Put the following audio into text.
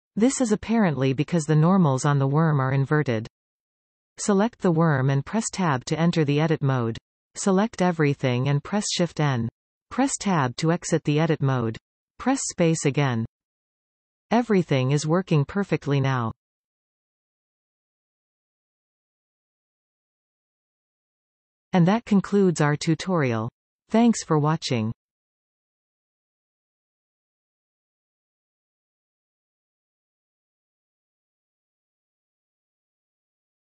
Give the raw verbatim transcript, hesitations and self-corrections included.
This is apparently because the normals on the worm are inverted. Select the worm and press Tab to enter the edit mode. Select everything and press Shift N. Press Tab to exit the edit mode. Press space again. Everything is working perfectly now. And that concludes our tutorial. Thanks for watching.